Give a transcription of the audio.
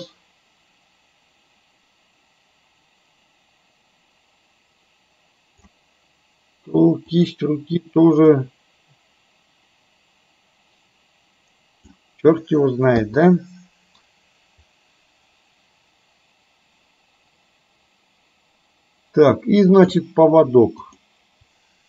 То кисть руки тоже черт его знает, да? Так, и значит поводок.